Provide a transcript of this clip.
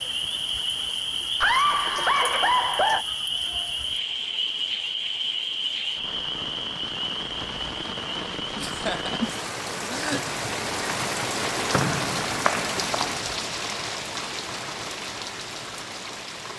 (no speech)